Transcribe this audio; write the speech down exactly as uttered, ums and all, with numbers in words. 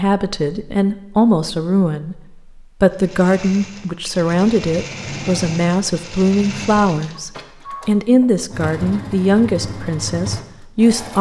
habited and almost a ruin, but the garden which surrounded it was a mass of blooming flowers, and in this garden the youngest princess used